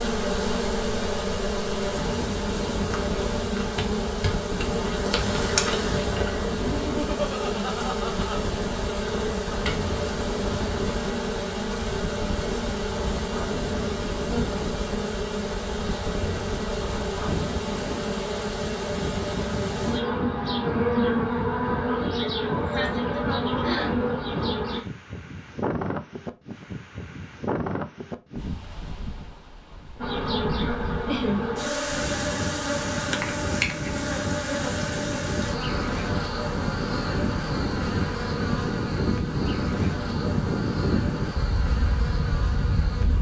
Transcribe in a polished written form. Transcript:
(no speech)